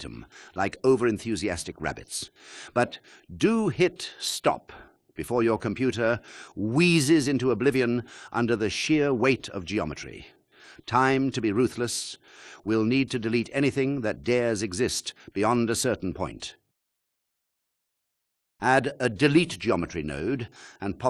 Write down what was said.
victim, like over-enthusiastic rabbits. But do hit stop before your computer wheezes into oblivion under the sheer weight of geometry. Time to be ruthless. We'll need to delete anything that dares exist beyond a certain point. Add a delete geometry node and pop